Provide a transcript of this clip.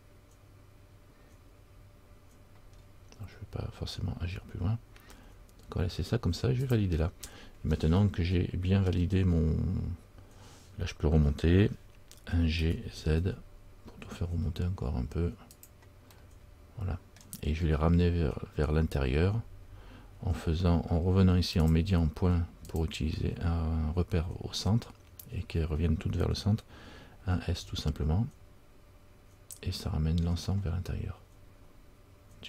Je ne vais pas forcément agir plus loin. Donc voilà, c'est ça, comme ça, je vais valider là. Et maintenant que j'ai bien validé mon... Là, je peux remonter. Un GZ pour tout faire remonter encore un peu. Voilà. Et je vais les ramener vers l'intérieur en revenant ici en médian en point pour utiliser un repère au centre et qu'elles reviennent toutes vers le centre. Un S tout simplement. Et ça ramène l'ensemble vers l'intérieur.